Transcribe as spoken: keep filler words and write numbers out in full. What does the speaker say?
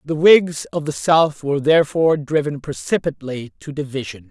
The Whigs of the South were therefore driven precipitately to division.